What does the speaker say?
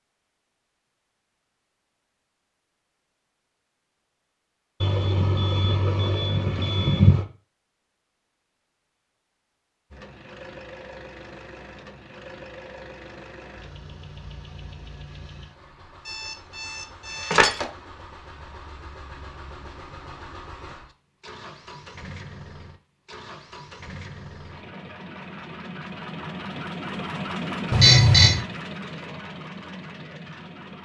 (no speech)